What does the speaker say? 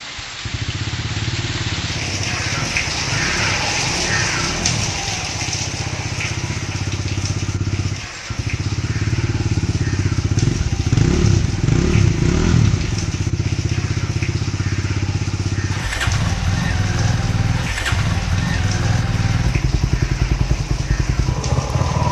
(no speech)